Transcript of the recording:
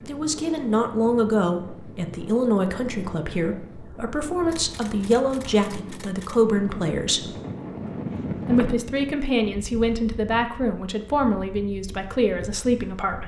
There was given not long ago, at the Illinois Country Club here, a performance of the Yellow Jacket by the Coburn Players. And with his 3 companions he went into the back room which had formerly been used by Clear as a sleeping apartment.